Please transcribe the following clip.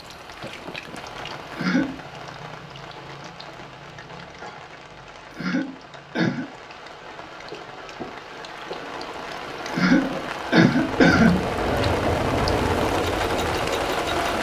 (no speech)